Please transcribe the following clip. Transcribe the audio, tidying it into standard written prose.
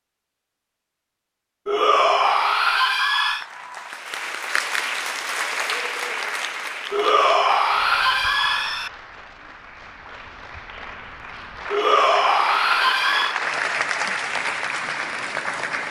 (no speech)